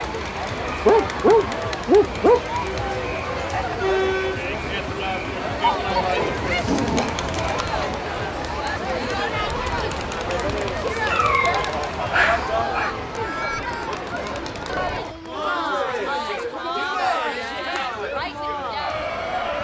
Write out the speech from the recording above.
(no speech)